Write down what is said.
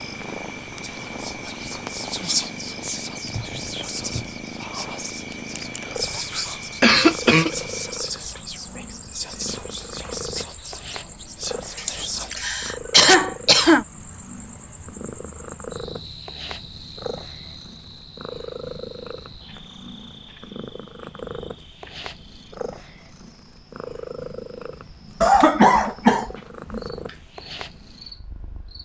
(no speech)